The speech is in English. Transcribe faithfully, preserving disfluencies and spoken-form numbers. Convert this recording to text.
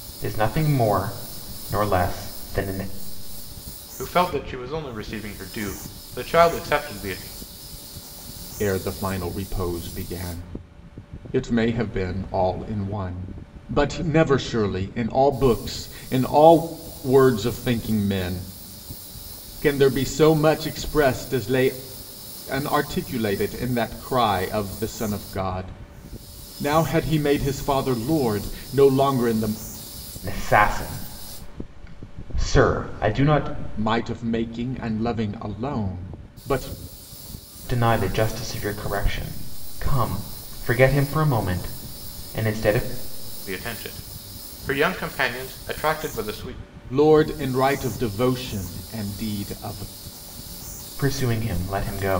is nothing more nor less than an... Who felt that she was only receiving her due, the child accepted the... Ere the final repose began. It may have been all in one, but never surely in all books, in all words of thinking men, can there be so much expressed as lay unarticulated in that cry of the Son of God. Now had he made his Father Lord, no longer in the... An assassin. Sir, I do not... Might of making and loving alone, but... Deny the justice of your correction. Come, forget him for a moment, and instead of... The attention. Her young companions, attracted by the sweet... Lord, in right of devotion and deed of... Pursuing him, let him go.